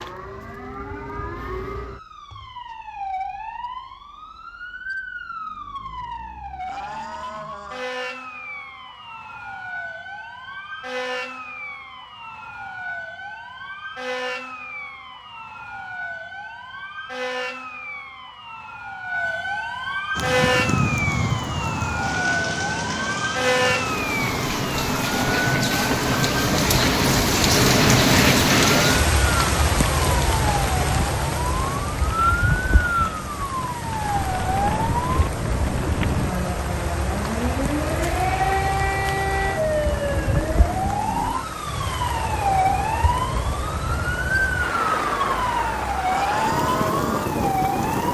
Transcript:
(no speech)